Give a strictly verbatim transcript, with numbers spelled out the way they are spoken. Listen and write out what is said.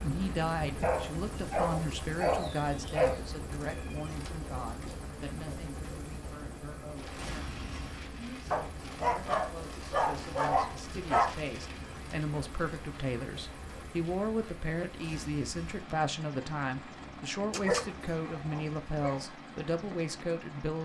When he died, she looked upon her spiritual guide's death as a direct warning from God that nothing could relieve her of her own was the most fastidious taste and the most perfect of tailors. He wore with apparent ease the eccentric fashion of the time, the short-waisted coat of many lapels, the double waistcoat and billows